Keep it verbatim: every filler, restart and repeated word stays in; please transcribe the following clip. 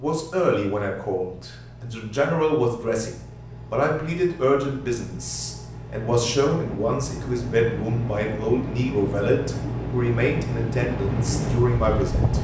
It was early when I called, and the general was dressing; but I pleaded urgent business, and was shown at once into his bedroom by an old negro valet, who remained in attendance during my visit.